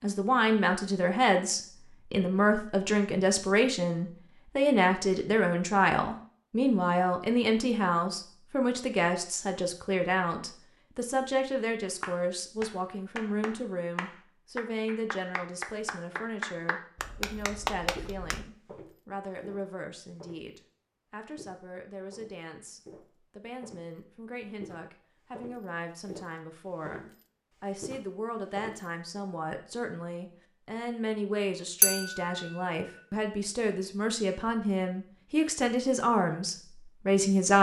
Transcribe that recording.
As the wine mounted to their heads, in the mirth of drink and desperation, they enacted their own trial. Meanwhile, in the empty house, from which the guests had just cleared out, the subject of their discourse was walking from room to room, surveying the general displacement of furniture with no ecstatic feeling. Rather the reverse, indeed. After supper, there was a dance, the bandsman from Great Hintock having arrived some time before. I seed the world at that time somewhat, certainly, and many waves of strange dashing life had bestowed this mercy upon him. He extended his arms, raising his